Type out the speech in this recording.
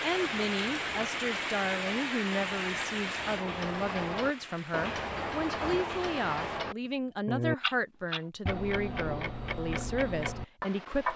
And Minnie, Esther's darling who never receives other than loving words from her, went gleefully off, leaving another heartburn to the weary girl, serviced and equipped